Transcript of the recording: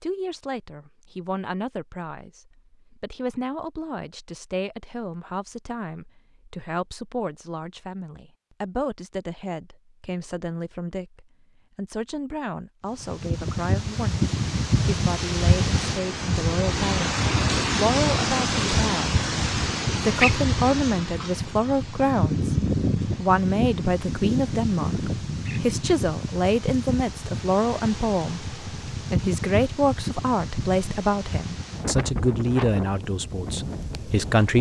2 years later he won another prize, but he was now obliged to stay at home half the time to help support the large family. "A boat is dead ahead," came suddenly from Dick, and Sergeant Brown also gave a cry of warning. His body lay in state in the royal palace, laurel about his head, the coffin ornamented with floral crowns, one made by the Queen of Denmark, his chisel laid in the midst of laurel and palm, and his great works of art placed about him. Such a good leader in outdoor sports. His country